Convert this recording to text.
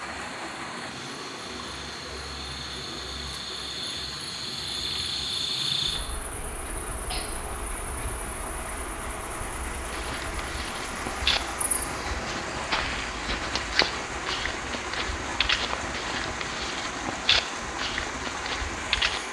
(no speech)